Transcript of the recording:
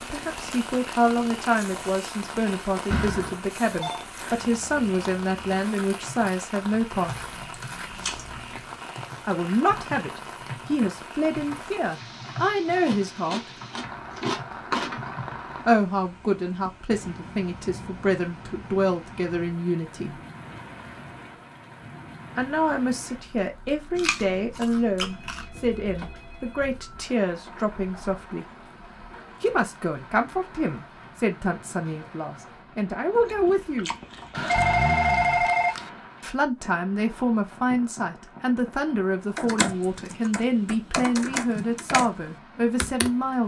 Perhaps he thought how long a time it was since Bonaparte had visited the cabin, but his son was in that land in which sighs have no part. I will not have it. He has fled in fear. I know his heart. Oh, how good and how pleasant a thing it is for brethren to dwell together in unity. And now I must sit here every day alone, said N, the great tears dropping softly. You must go and comfort him, said Tant Sunny at last, and I will go with you. Flood time they form a fine sight, and the thunder of the falling water can then be plainly heard at Tsavo, over 7 miles